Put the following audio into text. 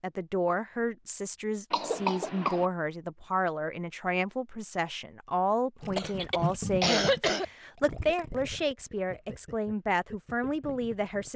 At the door, her sisters seized and bore her to the parlor in a triumphal procession, all pointing and all saying, "Look there, Shakespeare!" exclaimed Beth, who firmly believed that her